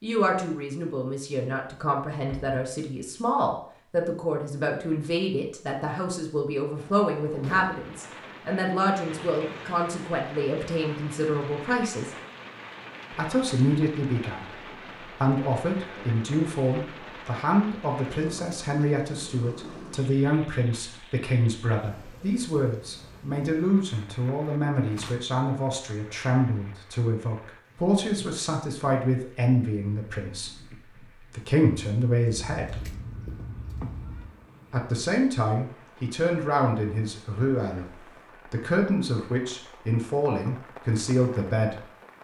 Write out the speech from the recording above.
You are too reasonable, monsieur, not to comprehend that our city is small, that the court is about to invade it, that the houses will be overflowing with inhabitants, and that lodgings will consequently obtain considerable prices. Athos immediately began, and offered, in due form, the hand of the Princess Henrietta Stuart to the young prince, the king's brother. These words made allusion to all the memories which Anne of Austria trembled to evoke. Porteous was satisfied with envying the prince. The king turned away his head. At the same time, he turned round in his ruelle, the curtains of which, in falling, concealed the bed.